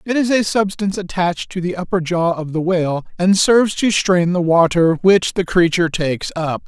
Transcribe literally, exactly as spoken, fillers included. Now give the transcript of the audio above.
It is a substance attached to the upper jaw of the whale and serves to strain the water which the creature takes up.